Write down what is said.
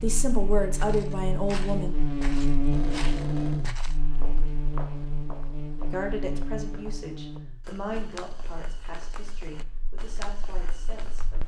These simple words uttered by an old woman. Guarded its present usage, the mind dwelt parts past history with a satisfied sense of